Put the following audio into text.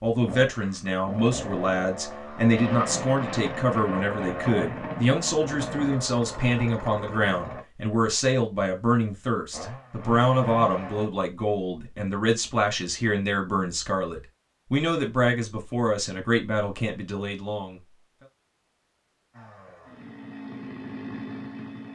Although veterans now, most were lads, and they did not scorn to take cover whenever they could. The young soldiers threw themselves panting upon the ground, and were assailed by a burning thirst. The brown of autumn glowed like gold, and the red splashes here and there burned scarlet. We know that Bragg is before us, and a great battle can't be delayed long.